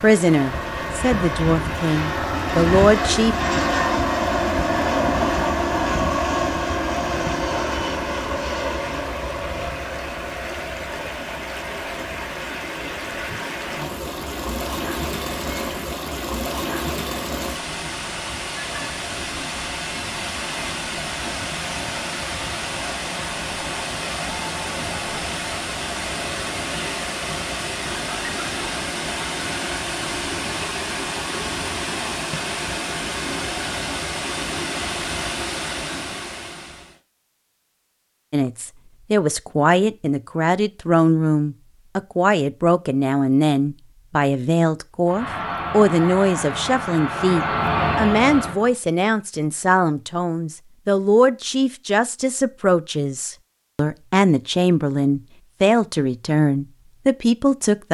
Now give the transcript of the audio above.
"Prisoner," said the Dwarf King, "the Lord Chief..." There was quiet in the crowded throne room, a quiet broken now and then by a veiled cough or the noise of shuffling feet. A man's voice announced in solemn tones, "The Lord Chief Justice approaches," and the chamberlain failed to return. The people took the